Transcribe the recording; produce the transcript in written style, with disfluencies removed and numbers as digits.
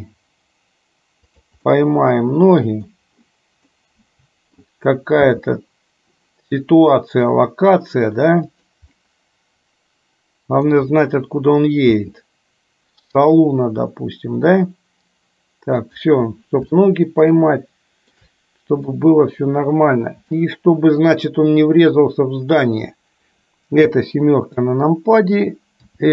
поймаем ноги. Какая-то ситуация, локация, да? Главное знать, откуда он едет. С салуна, допустим, да? Так, все, чтобы ноги поймать, чтобы было все нормально. И чтобы, значит, он не врезался в здание. Это 7 на нампаде.